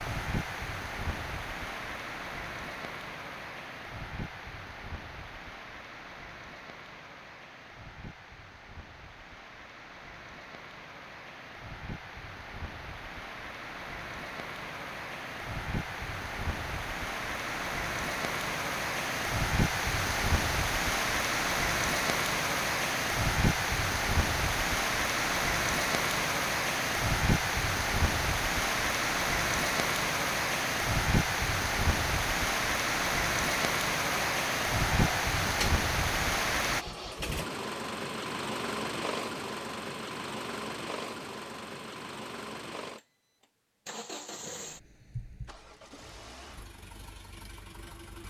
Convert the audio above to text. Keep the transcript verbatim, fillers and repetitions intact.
(no speech)